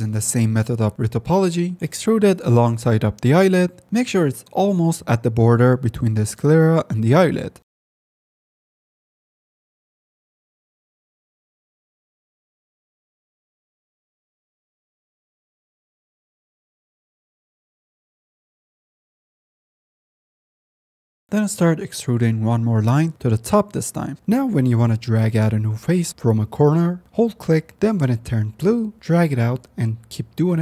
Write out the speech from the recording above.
In the same method of retopology, extrude it alongside of the eyelid. Make sure it's almost at the border between the sclera and the eyelid. Then start extruding one more line to the top this time. Now when you want to drag out a new face from a corner, hold click, then when it turns blue, drag it out and keep doing it